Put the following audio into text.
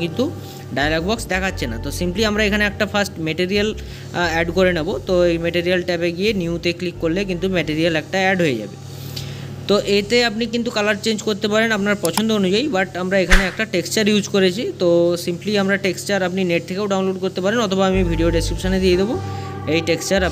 কিন্তু dialogue box দেখাচ্ছে না। তো সিম্পলি আমরা এখানে একটা ফার্স্ট মেটেরিয়াল অ্যাড করে নেব। তো এই মেটেরিয়াল ট্যাবে গিয়ে নিউতে ক্লিক করলে কিন্তু মেটেরিয়াল একটা অ্যাড হয়ে যাবে। তো এতে আপনি কিন্তু কালার চেঞ্জ করতে পারেন আপনার পছন্দ অনুযায়ী, বাট আমরা এখানে একটা টেক্সচার ইউজ করেছি। তো সিম্পলি আমরা টেক্সচার আপনি নেট থেকেও ডাউনলোড করতে পারেন, অথবা আমি ভিডিও ডেসক্রিপশানে দিয়ে দেবো এই টেক্সচার